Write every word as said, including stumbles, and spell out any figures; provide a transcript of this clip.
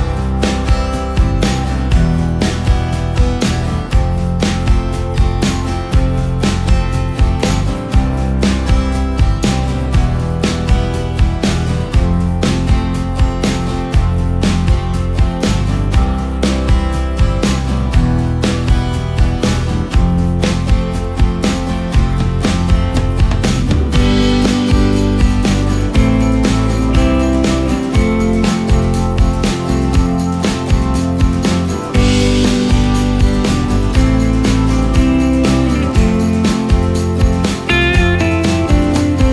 (no speech)